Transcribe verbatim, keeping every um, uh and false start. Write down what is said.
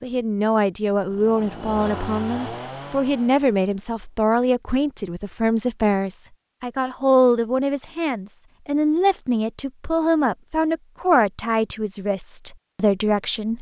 but he had no idea what ruin had fallen upon them, for he had never made himself thoroughly acquainted with the firm's affairs. I got hold of one of his hands, and then lifting it to pull him up, found a cord tied to his wrist. In the other direction,